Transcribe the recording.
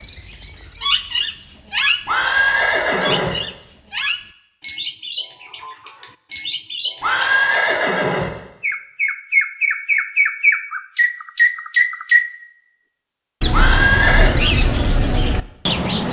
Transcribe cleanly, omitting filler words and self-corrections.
(no speech)